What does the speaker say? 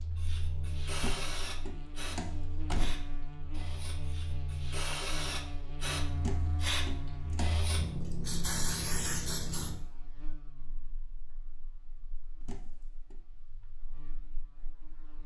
(no speech)